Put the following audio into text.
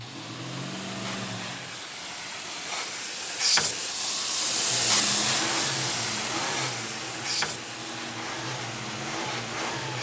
(no speech)